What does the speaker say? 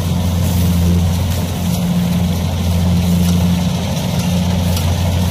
(no speech)